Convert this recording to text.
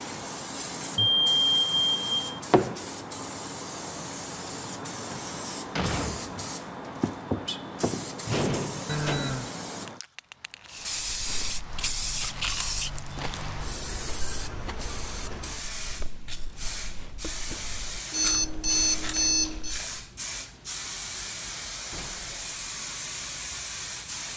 (no speech)